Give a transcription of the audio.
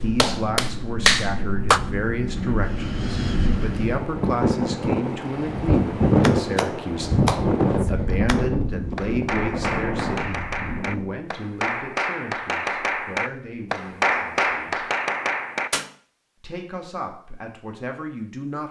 These last were scattered in various directions, but the upper classes came to an agreement with the Syracusans, abandoned and laid waste their city, and went and lived at Syracuse, where they were. Take us up at whatever you do not